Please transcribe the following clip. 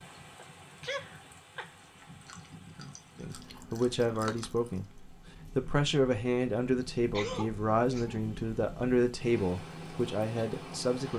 of which I have already spoken. The pressure of a hand under the table gave rise in the dream to the under the table, which I had subsequently